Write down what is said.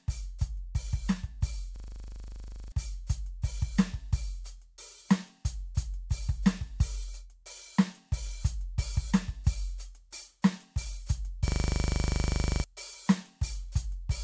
(no speech)